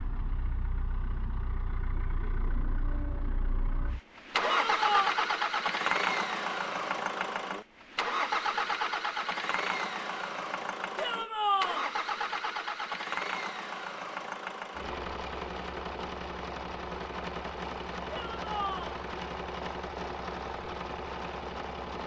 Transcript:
(no speech)